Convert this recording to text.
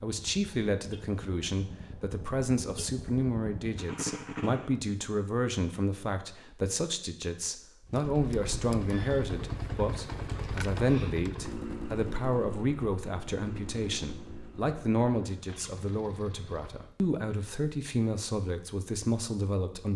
I was chiefly led to the conclusion that the presence of supernumerary digits might be due to reversion from the fact that such digits not only are strongly inherited, but, as I then believed, had the power of regrowth after amputation, like the normal digits of the lower vertebrata. 2 out of 30 female subjects was this muscle developed